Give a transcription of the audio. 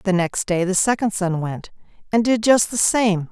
The next day the second son went, and did just the same.